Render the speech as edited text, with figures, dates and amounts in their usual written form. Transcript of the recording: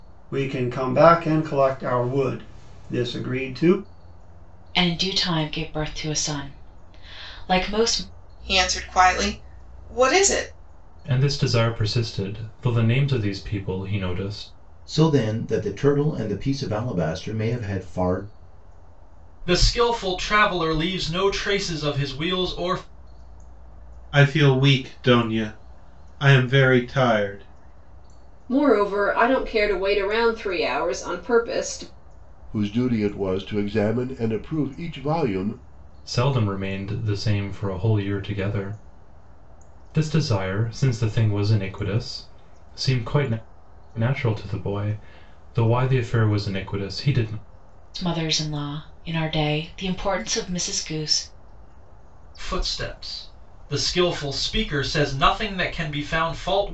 We can come back and collect our wood. This agreed to, and in due time gave birth to a son. Like most, he answered quietly, "What is it?" And this desire persisted, though the names of these people he noticed. So then, that the turtle and the piece of alabaster may have had far. The skillful traveler leaves no traces of his wheels or. I feel weak, Doña. I am very tired. Moreover, I don't care to wait around 3 hours on purpose. Whose duty it was to examine and approve each volume, seldom remained the same for a whole year together. This desire, since the thing was iniquitous, seemed quite natural to the boy, though why the affair was iniquitous he did not. Mothers-in-law, in our day, the importance of Mrs. Goose. Footsteps. The skillful speaker says nothing that can be found fault